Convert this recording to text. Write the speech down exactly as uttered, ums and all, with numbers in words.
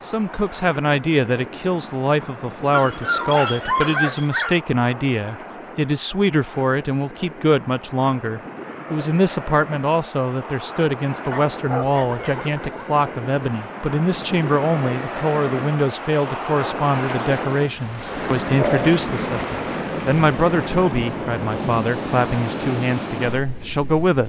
Some cooks have an idea that it kills the life of the flour to scald it, but it is a mistaken idea. It is sweeter for it and will keep good much longer. It was in this apartment also that there stood against the western wall a gigantic clock of ebony, but in this chamber only the color of the windows failed to correspond with the decorations. I was to introduce the subject. "Then my brother Toby," cried my father, clapping his two hands together, "shall go with us."